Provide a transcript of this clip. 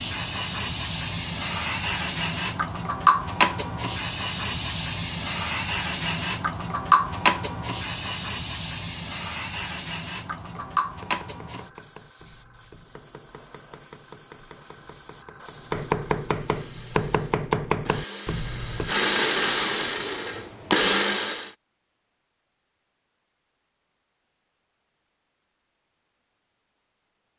(no speech)